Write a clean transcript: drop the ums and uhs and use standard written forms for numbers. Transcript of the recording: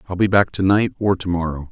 I'll be back tonight or tomorrow.